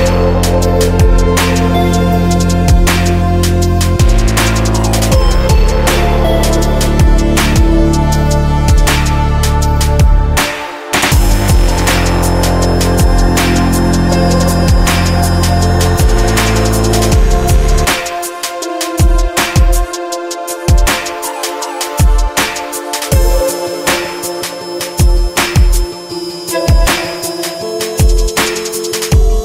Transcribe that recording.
(no speech)